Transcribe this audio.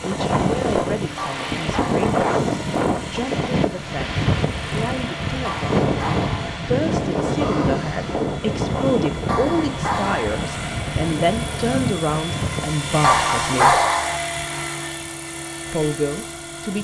which were already covered in spring grass, jumped over the fence, climbed the telephone, burst its cylinder head, exploded all its tires, and then turned around and barked at me. Pogo, to be